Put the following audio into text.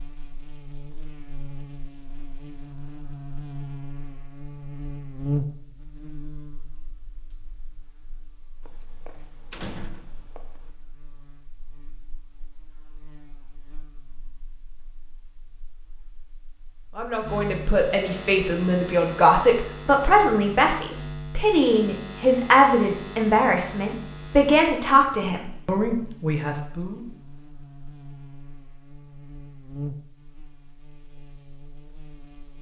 I'm not going to put any faith in Lynn beyond Gothic. But presently Bessie, pitying his evident embarrassment, began to talk to him. We have Boo.